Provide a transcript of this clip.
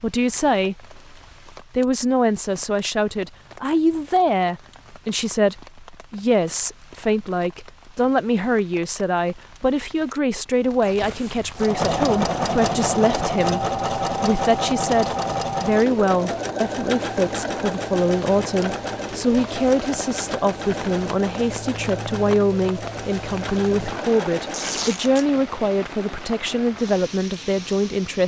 "What do you say?" There was no answer, so I shouted, "Are you there?" And she said, "Yes," faint like. "Don't let me hurry you," said I, "but if you agree straight away I can catch Bruce at home, for I've just left him." With that she said, "Very well," definitely fixed for the following autumn. So he carried his sister off with him on a hasty trip to Wyoming in company with Corbett. The journey required for the protection and development of their joint interests